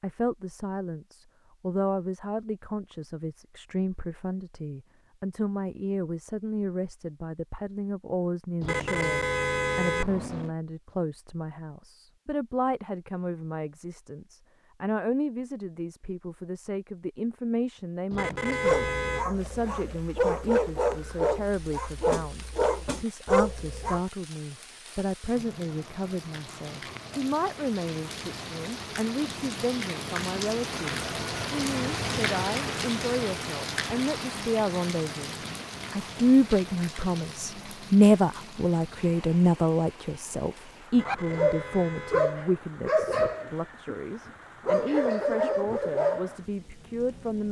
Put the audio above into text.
I felt the silence, although I was hardly conscious of its extreme profundity, until my ear was suddenly arrested by the paddling of oars near the shore, and a person landed close to my house. But a blight had come over my existence, and I only visited these people for the sake of the information they might give me on the subject in which my interest was so terribly profound. This answer startled me, but I presently recovered myself. He might remain in Switzerland and wreak his vengeance on my relatives. Do you, said I, enjoy yourself, and let this be our rendezvous. I do break my promise. Never will I create another like yourself, equal in deformity and wickedness. Luxuries, and even fresh water was to be procured from the